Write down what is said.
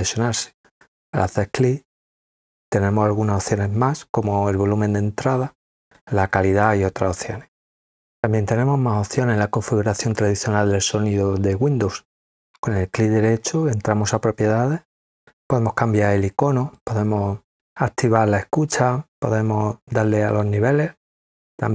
sesionarse. Al hacer clic tenemos algunas opciones más, como el volumen de entrada, la calidad y otras opciones. También tenemos más opciones en la configuración tradicional del sonido de Windows. Con el clic derecho entramos a propiedades, podemos cambiar el icono, podemos activar la escucha, podemos darle a los niveles.